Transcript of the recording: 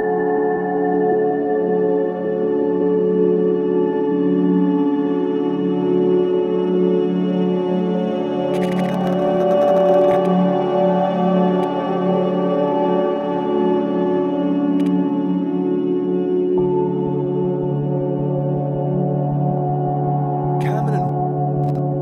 (no speech)